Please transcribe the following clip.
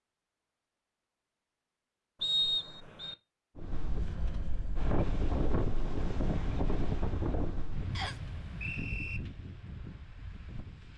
(no speech)